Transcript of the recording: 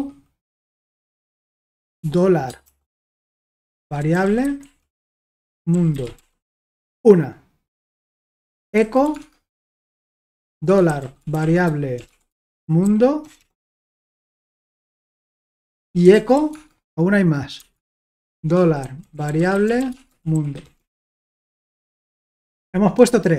dólar variable mundo. Una. Eco dólar variable mundo. Y eco, aún hay más. Dólar variable mundo. Hemos puesto 3.